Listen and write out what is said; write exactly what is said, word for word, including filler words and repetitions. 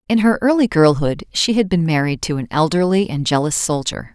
In her early girlhood, she had been married to an elderly and jealous soldier.